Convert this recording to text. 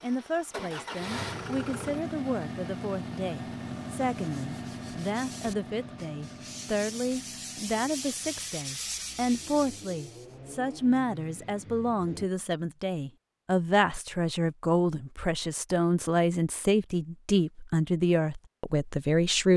In the first place, then, we consider the work of the fourth day. Secondly, that of the fifth day. Thirdly, that of the sixth day. And fourthly, such matters as belong to the seventh day. A vast treasure of gold and precious stones lies in safety deep under the earth. With the very shrewd